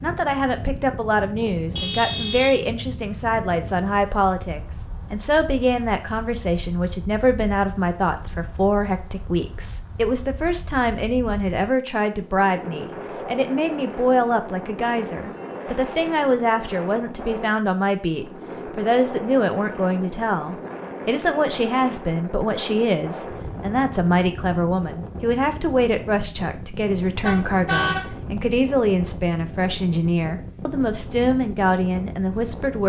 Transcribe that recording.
Not that I haven't picked up a lot of news, and got some very interesting sidelights on high politics.' And so began that conversation which had never been out of my thoughts for 4 hectic weeks. It was the first time anyone had ever tried to bribe me, and it made me boil up like a geyser. But the thing I was after wasn't to be found on my beat, for those that knew it weren't going to tell. It isn't what she has been, but what she is, and that's a mighty clever woman. He would have to wait at Rustchuk to get his return cargo, and could easily inspan a fresh engineer. I told him of Stumm and Gaudian and the whispered